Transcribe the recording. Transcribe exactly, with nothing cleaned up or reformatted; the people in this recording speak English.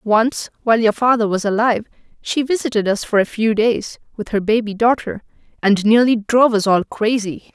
Once, while your father was alive, she visited us for a few days with her baby daughter and nearly drove us all crazy.